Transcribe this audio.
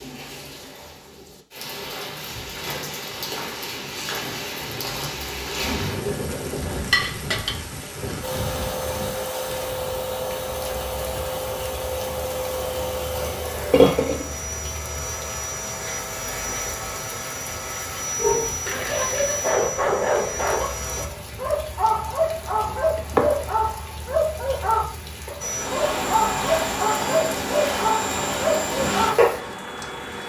(no speech)